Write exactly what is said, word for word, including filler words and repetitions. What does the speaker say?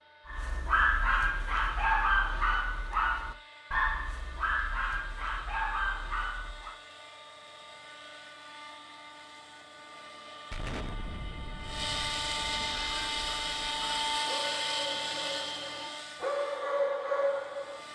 (no speech)